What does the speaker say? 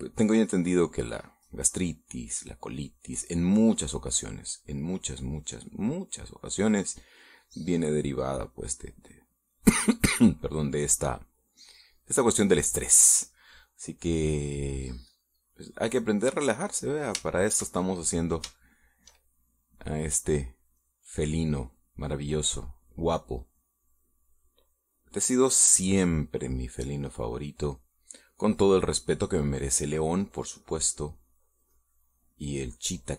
Tengo ya entendido que la gastritis, la colitis, en muchas ocasiones, muchas ocasiones, viene derivada pues de esta cuestión del estrés. Así que pues, hay que aprender a relajarse, vea. Para esto estamos haciendo a este felino maravilloso, guapo. Este ha sido siempre mi felino favorito, con todo el respeto que me merece León, por supuesto, y el chita